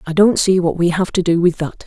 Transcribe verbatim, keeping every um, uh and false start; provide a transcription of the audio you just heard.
I don't see what we have to do with that.